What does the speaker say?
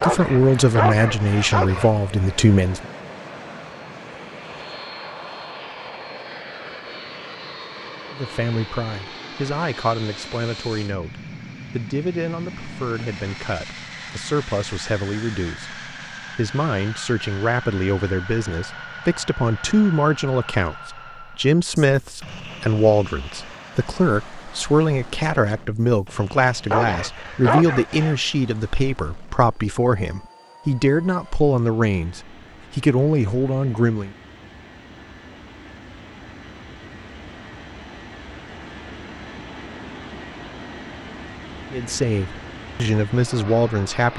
Different worlds of imagination revolved in the two men's. The family pride. His eye caught an explanatory note. The dividend on the preferred had been cut. The surplus was heavily reduced. His mind, searching rapidly over their business, fixed upon two marginal accounts, Jim Smith's and Waldron's. The clerk, swirling a cataract of milk from glass to glass, revealed the inner sheet of the paper propped before him. He dared not pull on the reins. He could only hold on grimly. He had saved. Vision of Mrs. Waldron's happy